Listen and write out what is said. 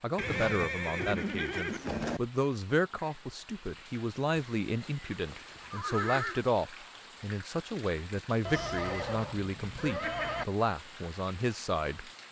I got the better of him on that occasion, but though Zverkov was stupid, he was lively and impudent, and so laughed it off, and in such a way that my victory was not really complete. The laugh was on his side.